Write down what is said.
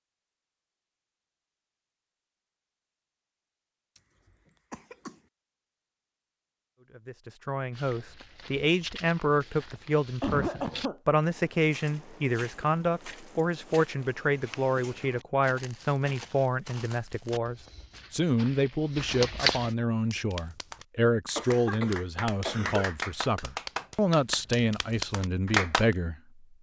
Of this destroying host, the aged emperor took the field in person, but on this occasion, either his conduct or his fortune betrayed the glory which he had acquired in so many foreign and domestic wars. Soon they pulled the ship up on their own shore. Eric strolled into his house and called for supper. "I will not stay in Iceland and be a beggar,"